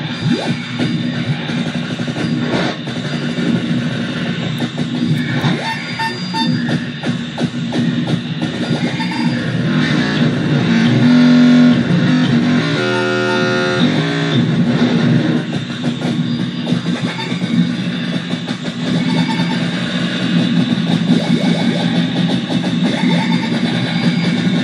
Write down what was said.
(no speech)